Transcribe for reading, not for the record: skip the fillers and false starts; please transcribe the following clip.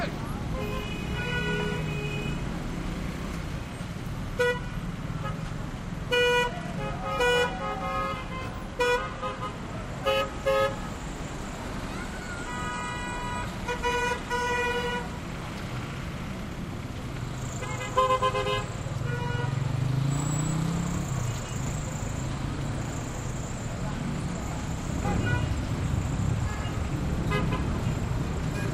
(no speech)